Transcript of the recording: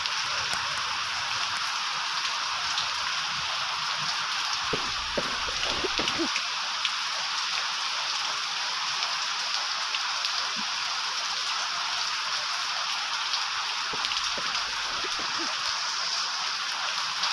(no speech)